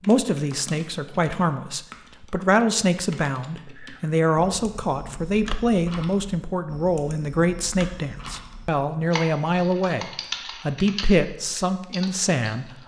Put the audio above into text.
Most of these snakes are quite harmless, but rattlesnakes abound, and they are also caught, for they play the most important role in the great snake dance. Well, nearly a mile away, a deep pit sunk in the sand